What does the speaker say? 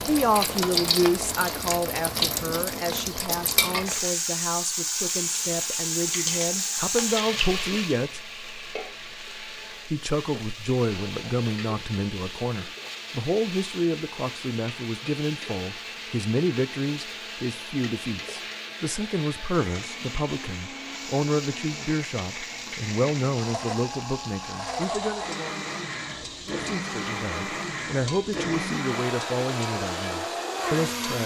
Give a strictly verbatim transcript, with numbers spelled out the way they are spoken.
The awful little goose, I called after her as she passed on towards the house with quickened step and rigid head. Happen thou told me yet? He chuckled with joy when Montgomery knocked him into a corner. The whole history of the Croxley Master was given in full, his many victories, his few defeats. The second was Purvis, the publican, owner of the cheap beer shop, and well known as the local bookmaker. We've begun at the wrong time. It seems pretty bad, and I hope that you will see your way to falling in with our house. Let us try